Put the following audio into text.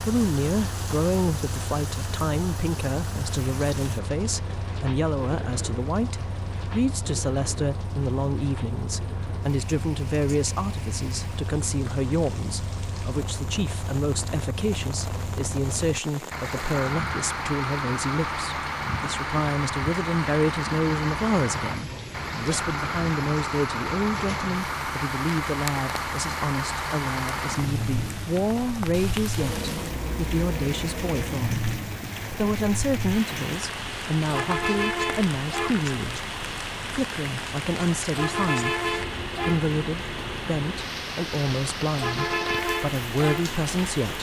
Volumnia, growing with the flight of time pinker as to the red in her face and yellower as to the white, reads to Celesta in the long evenings, and is driven to various artifices to conceal her yawns, of which the chief and most efficacious is the insertion of the pearl necklace between her rosy lips. This reply Mr. Witherden buried his nose in the flowers again, and whispered behind the nosegay to the old gentleman that he believed the lad was as honest a lad as need be. War rages yet with the audacious boy-form, though at uncertain intervals, and now hotly and now coolly, flickering like an unsteady fire, invalided, bent, and almost blind, but a worthy presence yet.